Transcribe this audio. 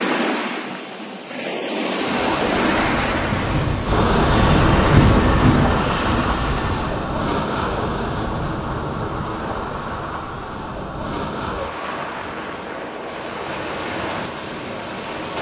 (no speech)